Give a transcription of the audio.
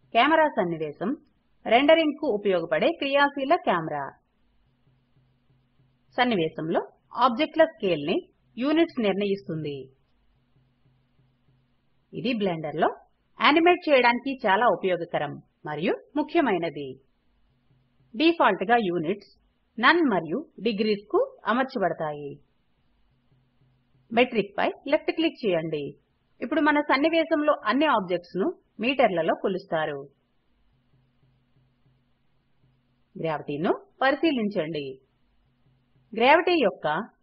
Camera సన్నివేశం rendering కు ఉపయోగపడే క్రియాశీల కెమెరా. సన్నివేశంలో ఆబ్జెక్ట్ల స్కేల్ ని యూనిట్స్ నిర్ణయిస్తుంది. ఇది బ్లెండర్ లో యానిమేట్ చేయడానికి చాలా ఉపయోగకరం మరియు ముఖ్యమైనది. డిఫాల్ట్ గా యూనిట్స్ నన్ మరియు డిగ్రీస్ కు అమర్చబడతాయి. మెట్రిక్ పై లెఫ్ట్ క్లిక్ చేయండి. ఇప్పుడు మన సన్నివేశంలో అన్ని ఆబ్జెక్ట్స్ ను మీటర్లలో కొలుస్తారు. గ్రావిటీను పరిశీలించండి. గ్రావిటీ యొక్క